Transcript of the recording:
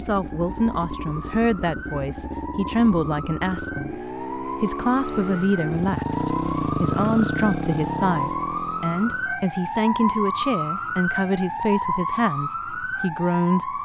himself Wilson Ostrom heard that voice, he trembled like an aspen. His clasp of Alida relaxed. His arms dropped to his side, and, as he sank into a chair and covered his face with his hands, he groaned,